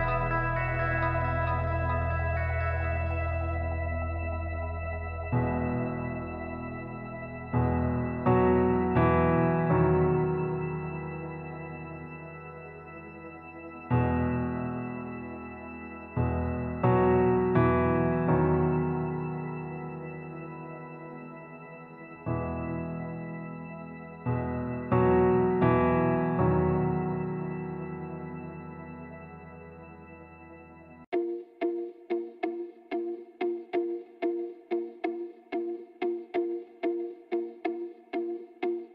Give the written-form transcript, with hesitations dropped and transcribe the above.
(no speech)